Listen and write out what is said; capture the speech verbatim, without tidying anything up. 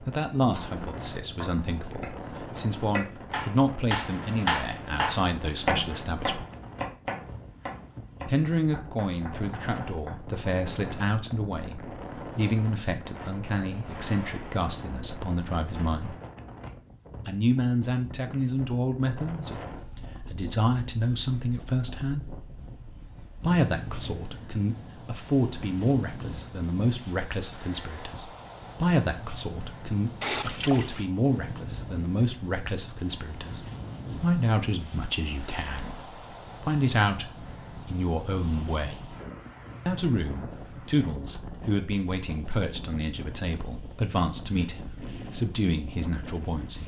But that last hypothesis was unthinkable, since one could not place them anywhere outside those special establishments. Tendering a coin through the trapdoor, the fare slipped out and away, leaving an effect of uncanny, eccentric ghastliness upon the driver's mind. A new man's antagonism to old methods, a desire to know something at first hand. A lie of that sort can afford to be more reckless than the most reckless of conspirators. A lie of that sort can afford to be more reckless than the most reckless of conspirators. Find out as much as you can. Find it out in your own way. Out of room, Toodles, who had been waiting perched on the edge of a table, advanced to meet him, subduing his natural buoyancy.